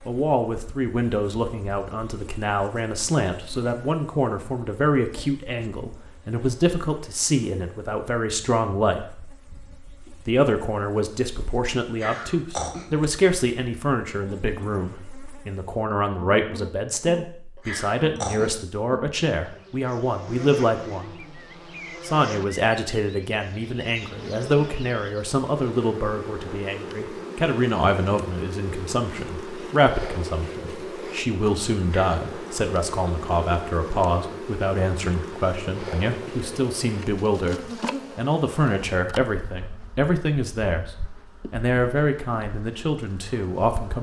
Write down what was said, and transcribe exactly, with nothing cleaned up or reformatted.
A wall with three windows looking out onto the canal ran aslant, so that one corner formed a very acute angle, and it was difficult to see in it without very strong light. The other corner was disproportionately obtuse. There was scarcely any furniture in the big room. In the corner on the right was a bedstead. Beside it, nearest the door, a chair. We are one. We live like one. Sonia was agitated again, and even angry, as though a canary or some other little bird were to be angry. Katerina Ivanovna is in consumption. Rapid consumption. She will soon die, said Raskolnikov after a pause, without answering the question. Sonia, who still seemed bewildered. And all the furniture, everything. Everything is theirs. And they are very kind, and the children, too, often come